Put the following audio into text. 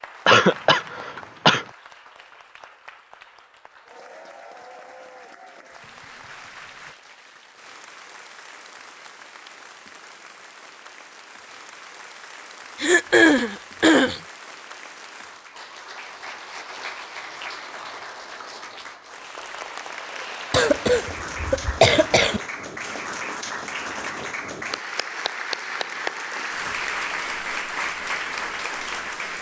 (no speech)